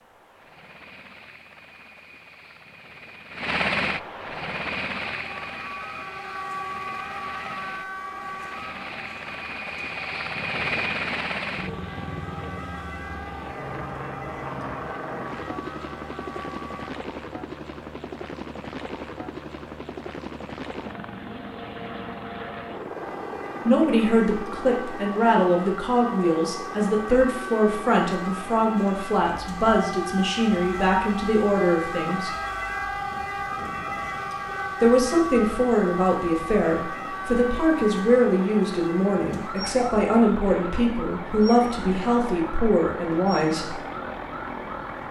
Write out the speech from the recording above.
Nobody heard the click and rattle of the cogwheels as the third-floor front of the Frogmore Flats buzzed its machinery back into the order of things. There was something foreign about the affair, for the park is rarely used in the morning, except by unimportant people who love to be healthy, poor, and wise.